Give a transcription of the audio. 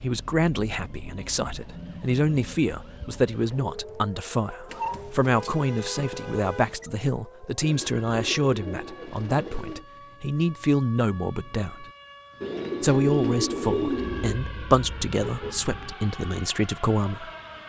He was grandly happy and excited, and his only fear was that he was not under fire. From our coign of safety with our backs to the hill, the teamster and I assured him that, on that point, he need feel no more but doubt. So we all raced forward and, bunched together, swept into the main street of Coamo.